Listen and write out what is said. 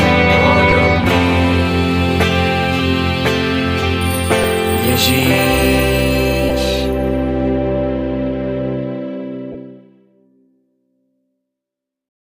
(no speech)